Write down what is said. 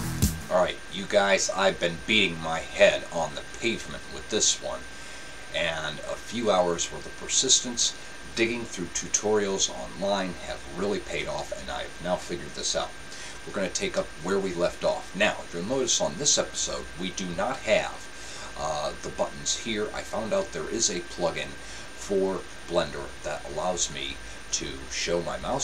Alright, you guys, I've been beating my head on the pavement with this one, and a few hours worth of persistence, digging through tutorials online have really paid off, and I've now figured this out. We're going to take up where we left off. Now, you'll notice on this episode, we do not have the buttons here. I found out there is a plugin for Blender that allows me to show my mouse